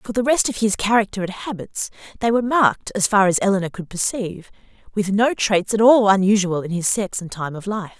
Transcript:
For the rest of his character and habits, they were marked, as far as Elinor could perceive, with no traits at all unusual in his sex and time of life.